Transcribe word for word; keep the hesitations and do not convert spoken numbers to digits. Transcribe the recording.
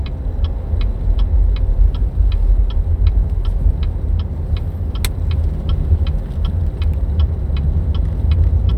(no speech)